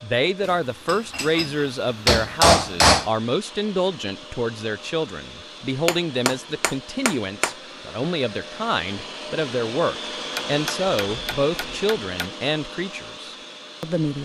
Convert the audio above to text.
They that are the first raisers of their houses are most indulgent towards their children, beholding them as the continuance, not only of their kind, but of their work, and so both children and creatures.